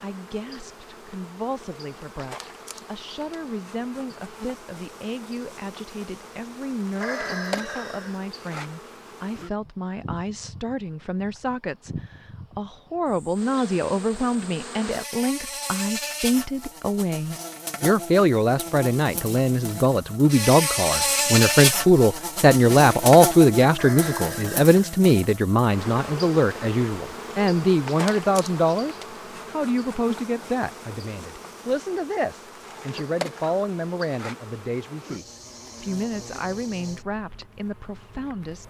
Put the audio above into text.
I gasped convulsively for breath. A shudder resembling a fit of the ague agitated every nerve and muscle of my frame. I felt my eyes starting from their sockets. A horrible nausea overwhelmed me, and at length I fainted away. Your failure last Friday night to land Mrs. Gullett's ruby dog collar when her French poodle sat in your lap all through the Gaster musical is evidence to me that your mind's not as alert as usual. And the $100,000? How do you propose to get that? I demanded. Listen to this. And she read the following memorandum of the day's receipts. A few minutes I remained wrapped in the profoundest